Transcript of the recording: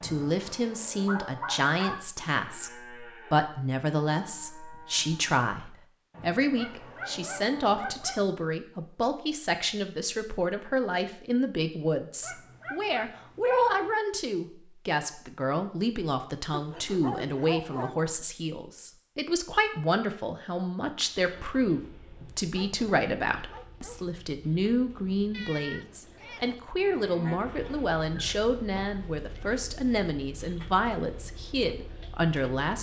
To lift him seemed a giant's task, but nevertheless she tried. Every week she sent off to Tillbury a bulky section of this report of her life in the Big Woods. "Where'll I run to?" gasped the girl, leaping off the tongue to and away from the horse's heels. It was quite wonderful how much there proved to be to write about. Lifted new green blades, and queer little Margaret Llewellen showed Nan where the first anemones and violets hid under last